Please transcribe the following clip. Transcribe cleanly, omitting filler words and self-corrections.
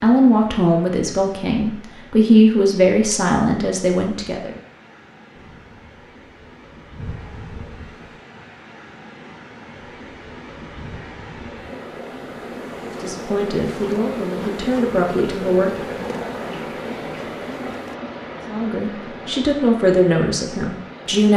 Alan walked home with Isabel King, but he was very silent as they went together. Disappointed for the old woman, he turned abruptly to her work. She took no further notice of him. June